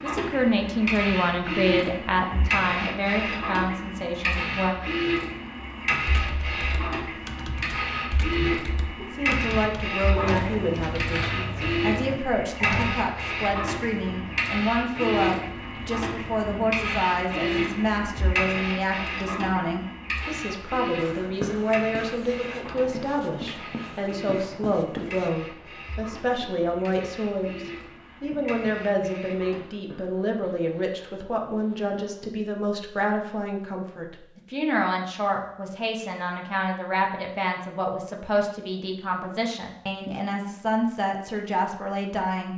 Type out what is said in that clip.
This occurred in 1831 and created, at the time, a very profound sensation. It seemed to like to grow near human habitations. As he approached, the peacocks fled screaming, and one flew up just before the horse's eyes as his master was in the act of dismounting. This is probably the reason why they are so difficult to establish, and so slow to grow, especially on light soils. Even when their beds have been made deep and liberally enriched with what one judges to be the most gratifying comfort. The funeral, in short, was hastened on account of the rapid advance of what was supposed to be decomposition. And as the sun set, Sir Jasper lay dying.